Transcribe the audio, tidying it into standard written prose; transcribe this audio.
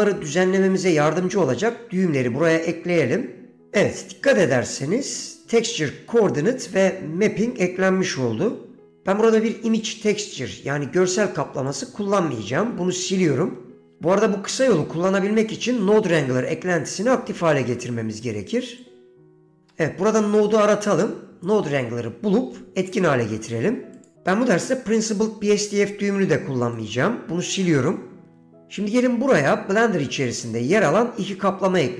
Bunları düzenlememize yardımcı olacak düğümleri buraya ekleyelim. Evet, dikkat ederseniz Texture Coordinate ve Mapping eklenmiş oldu. Ben burada bir Image Texture yani görsel kaplaması kullanmayacağım. Bunu siliyorum. Bu arada bu kısa yolu kullanabilmek için Node Wrangler eklentisini aktif hale getirmemiz gerekir. Evet, burada Node'u aratalım. Node Wrangler'ı bulup etkin hale getirelim. Ben bu derste Principled BSDF düğümünü de kullanmayacağım. Bunu siliyorum. Şimdi gelin buraya Blender içerisinde yer alan iki kaplama ekleyelim.